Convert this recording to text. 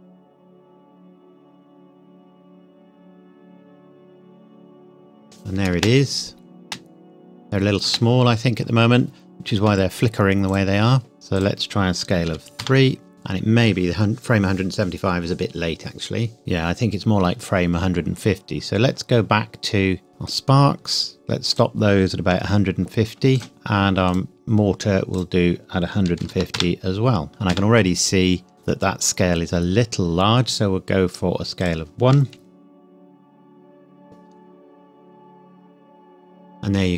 And there it is. They're a little small, I think, at the moment, which is why they're flickering the way they are. So let's try a scale of 3. And it may be the frame 175 is a bit late, actually. Yeah, I think it's more like frame 150. So let's go back to our sparks. Let's stop those at about 150. And our mortar will do at 150 as well. And I can already see that that scale is a little large. So we'll go for a scale of 1. And there you